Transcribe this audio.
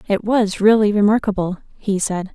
"It was really remarkable," he said.